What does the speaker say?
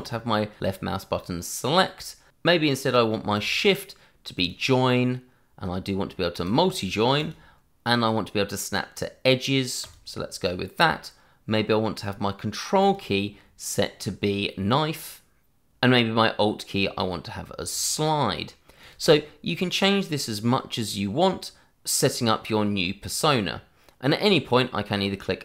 to have my left mouse button select. Maybe instead I want my shift to be join, and I do want to be able to multi-join, and I want to be able to snap to edges, so let's go with that. Maybe I want to have my control key set to be knife, and maybe my alt key I want to have as slide. So you can change this as much as you want, setting up your new persona. And at any point I can either click